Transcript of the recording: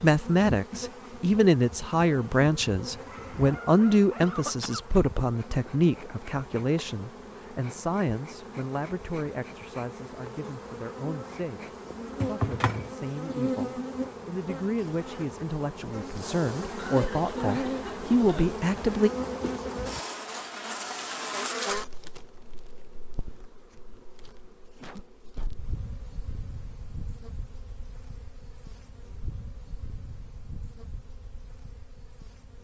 Mathematics, even in its higher branches, when undue emphasis is put upon the technique of calculation, and science, when laboratory exercises are given for their own sake, suffer from the same evil. In the degree in which he is intellectually concerned, or thoughtful, he will be actively